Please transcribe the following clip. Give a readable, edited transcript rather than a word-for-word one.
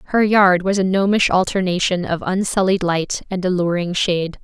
Her yard was a gnomish alternation of unsullied light and alluring shade.